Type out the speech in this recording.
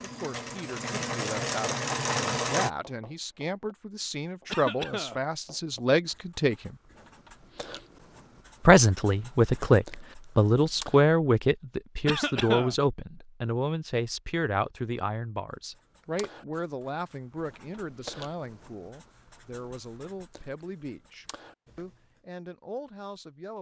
Of course, Peter quickly left out of that, and he scampered for the scene of trouble as fast as his legs could take him. Presently, with a click, a little square wicket that pierced the door was opened, and a woman's face peered out through the iron bars. Right where the Laughing Brook entered the Smiling Pool, there was a little pebbly beach, and an old house of yellow